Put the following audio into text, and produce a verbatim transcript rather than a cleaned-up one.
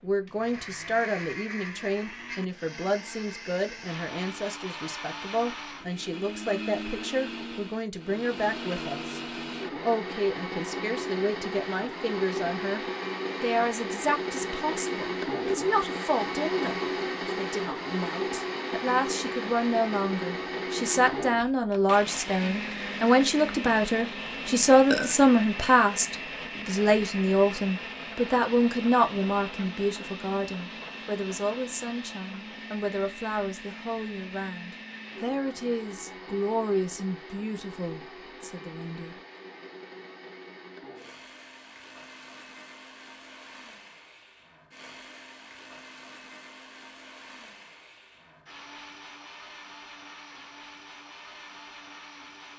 We're going to start on the evening train, and if her blood seems good and her ancestors respectable, and she looks like that picture, we're going to bring her back with us. Oh, Kate, I can scarcely wait to get my fingers on her. They are as exact as possible. There's not a fault in them, if they do not melt. At last she could run no longer. She sat down on a large stone, and when she looked about her, she saw that the summer had passed. It was late in the autumn, but that one could not remark in the beautiful garden, where there was always sunshine, and where there are flowers the whole year round. "There it is, glorious and beautiful," said the reindeer.